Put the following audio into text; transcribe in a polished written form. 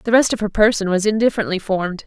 The rest of her person was indifferently formed.